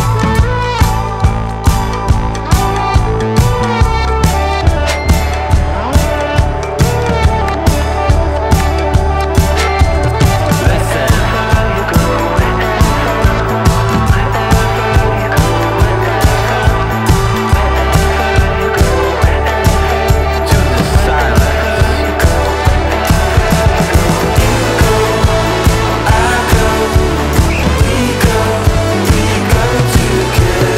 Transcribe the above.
(no speech)